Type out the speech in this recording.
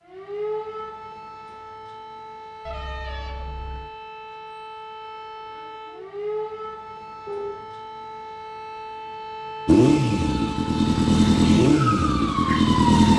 (no speech)